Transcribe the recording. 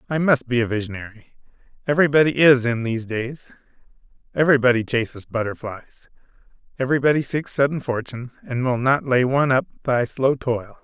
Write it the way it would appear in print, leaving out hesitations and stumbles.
I must be a visionary. Everybody is in these days. Everybody chases butterflies. Everybody seeks sudden fortune, and will not lay one up by slow toil.